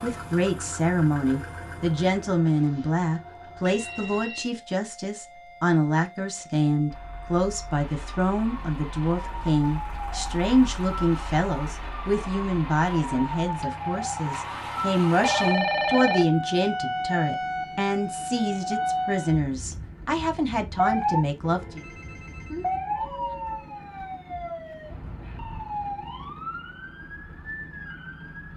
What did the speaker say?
With great ceremony, the gentleman in black placed the Lord Chief Justice on a lacquer stand close by the throne of the Dwarf King. Strange-looking fellows with human bodies and heads of horses came rushing toward the enchanted turret and seized its prisoners. I haven't had time to make love to you.